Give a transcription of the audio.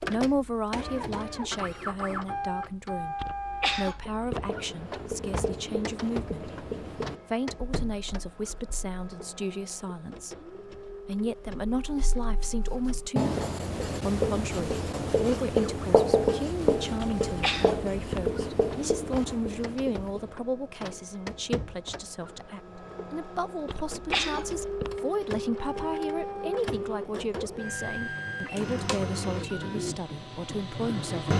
No more variety of light and shade for her in that darkened room. No power of action, scarcely change of movement. Faint alternations of whispered sound and studious silence. And yet that monotonous life seemed almost too much. On the contrary, all their intercourse was peculiarly charming to him from the very first. Mrs. Thornton was reviewing all the probable cases in which she had pledged herself to act. And above all possible chances, avoid letting Papa hear anything like what you have just been saying. Unable to bear the solitude of his study, or to employ himself in